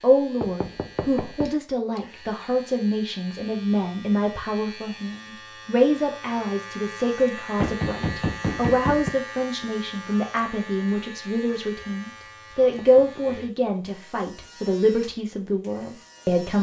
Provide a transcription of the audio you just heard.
O Lord, who holdest alike the hearts of nations and of men in thy powerful hand, raise up allies to the sacred cause of right. Arouse the French nation from the apathy in which its rulers retain it, that it go forth again to fight for the liberties of the world. They had come